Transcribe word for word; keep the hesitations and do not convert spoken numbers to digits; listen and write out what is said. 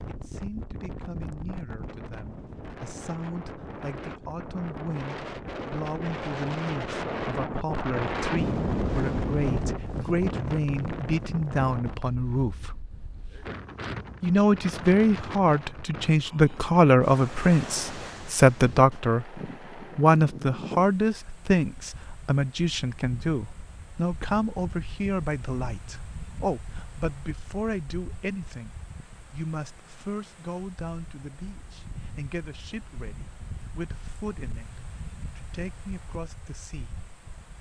It seemed to be coming nearer to them, a sound like the autumn wind blowing through the leaves of a poplar tree, or a great, great rain beating down upon a roof. "You know, it is very hard to change the color of a prince," said the doctor. "One of the hardest things a magician can do. Now come over here by the light. Oh, but before I do anything, you must first go down to the beach and get a ship ready, with food in it, to take me across the sea.